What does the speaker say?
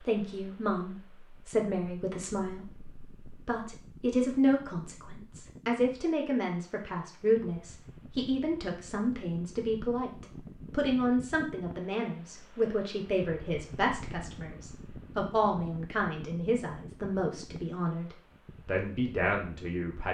"Thank you, Mum," said Mary with a smile. "But it is of no consequence." As if to make amends for past rudeness, he even took some pains to be polite, putting on something of the manners with which he favored his best customers, of all mankind in his eyes the most to be honored. "Then be damned to you,